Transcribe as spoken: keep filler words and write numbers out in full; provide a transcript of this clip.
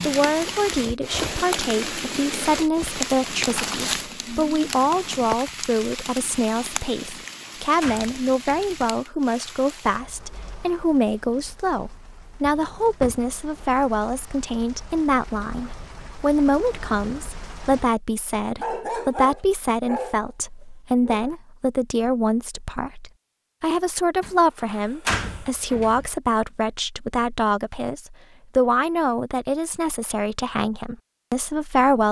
The word or deed should partake of the suddenness of electricity, for we all draw through it at a snail's pace. Cabmen know very well who must go fast and who may go slow. Now the whole business of a farewell is contained in that line. When the moment comes, let that be said, let that be said and felt, and then let the dear ones depart. I have a sort of love for him, as he walks about wretched with that dog of his, though I know that it is necessary to hang him. This of a farewell